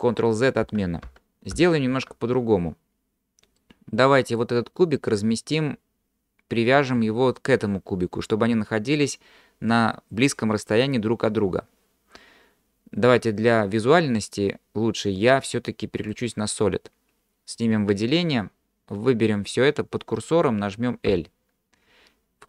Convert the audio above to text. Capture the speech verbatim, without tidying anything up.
контрол зет отмена. Сделаем немножко по-другому. Давайте вот этот кубик разместим, привяжем его вот к этому кубику, чтобы они находились на близком расстоянии друг от друга. Давайте для визуальности лучше я все-таки переключусь на Solid. Снимем выделение, выберем все это под курсором, нажмем L.